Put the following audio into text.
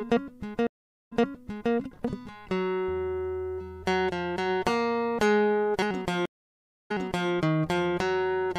(no speech)